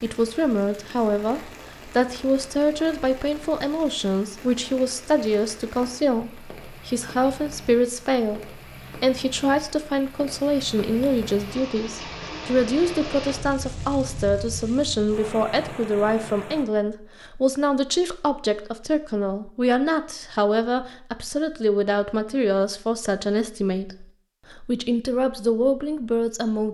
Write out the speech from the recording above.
It was rumored, however, that he was tortured by painful emotions which he was studious to conceal. His health and spirits failed, and he tried to find consolation in religious duties. To reduce the Protestants of Ulster to submission before Ed could arrive from England was now the chief object of Tyrconnell. We are not, however, absolutely without materials for such an estimate, which interrupts the warbling birds among